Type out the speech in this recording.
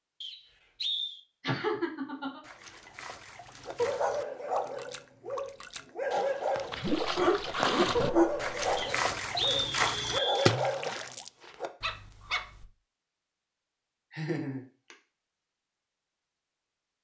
(no speech)